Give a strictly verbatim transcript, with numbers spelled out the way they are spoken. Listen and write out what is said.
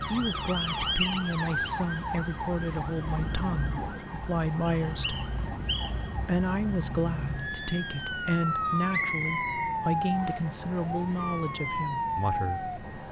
He was glad to pay me a nice sum every quarter to hold my tongue," lied Myers. "And I was glad to take it, and, naturally, I gained a considerable knowledge of him," muttered